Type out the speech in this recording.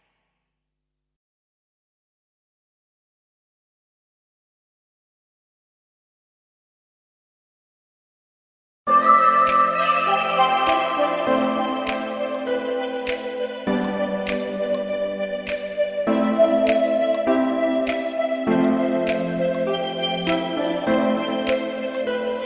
(no speech)